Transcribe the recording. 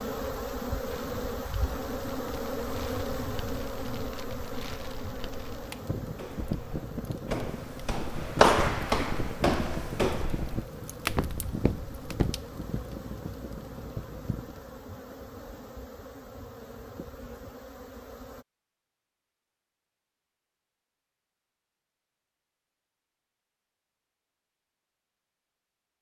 (no speech)